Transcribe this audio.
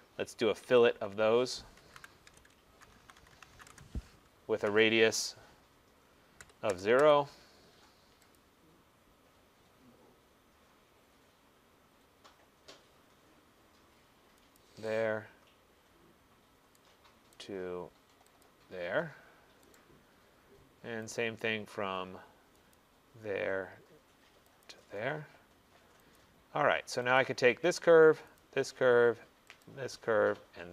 Let's do a fillet of those with a radius of 0. There to there. And same thing from there to there. All right, so now I could take this curve, this curve, this curve, and